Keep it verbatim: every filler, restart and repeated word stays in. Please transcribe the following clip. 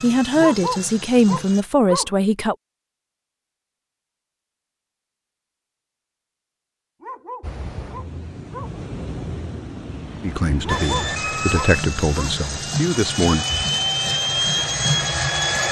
He had heard it as he came from the forest where he cut. He claims to be, the detective told himself. You this morning.